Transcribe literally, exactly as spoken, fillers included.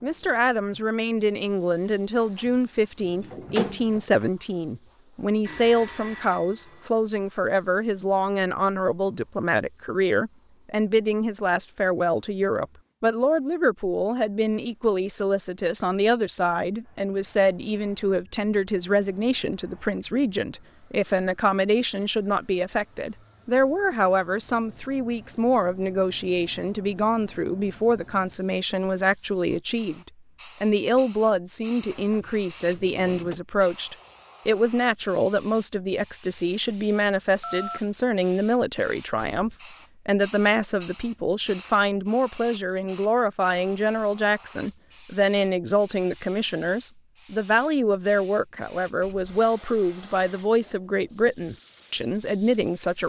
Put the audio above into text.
Mister Adams remained in England until June fifteenth, eighteen seventeen, when he sailed from Cowes, closing forever his long and honourable diplomatic career, and bidding his last farewell to Europe. But Lord Liverpool had been equally solicitous on the other side, and was said even to have tendered his resignation to the Prince Regent, if an accommodation should not be effected. There were, however, some three weeks more of negotiation to be gone through before the consummation was actually achieved, and the ill blood seemed to increase as the end was approached. It was natural that most of the ecstasy should be manifested concerning the military triumph, and that the mass of the people should find more pleasure in glorifying General Jackson than in exalting the commissioners. The value of their work, however, was well proved by the voice of Great Britain, admitting such a